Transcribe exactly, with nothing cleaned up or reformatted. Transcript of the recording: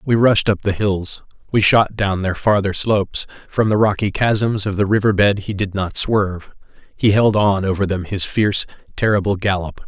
We rushed up the hills. We shot down their farther slopes. From the rocky chasms of the riverbed he did not swerve. He held on over them his fierce, terrible gallop.